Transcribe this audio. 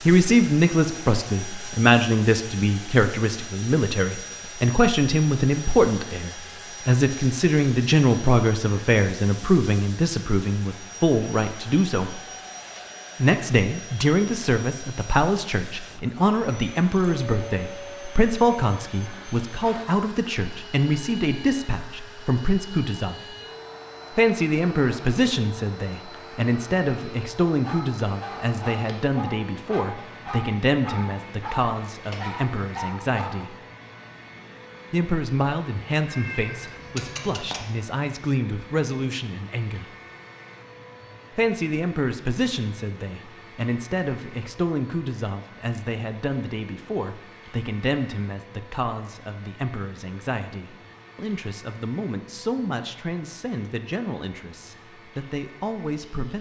He received Nicholas brusquely, imagining this to be characteristically military, and questioned him with an important air, as if considering the general progress of affairs and approving and disapproving with full right to do so. Next day, during the service at the palace church in honor of the Emperor's birthday, Prince Volkonsky was called out of the church and received a dispatch from Prince Kutuzov. "Fancy the Emperor's position," said they, and instead of extolling Kutuzov as they had done the day before, they condemned him as the cause of the Emperor's anxiety. The Emperor's mild and handsome face was flushed and his eyes gleamed with resolution and anger. "Fancy the Emperor's position," said they, and instead of extolling Kutuzov as they had done the day before, they condemned him as the cause of the Emperor's anxiety. The interests of the moment so much transcend the general interests that they always prevent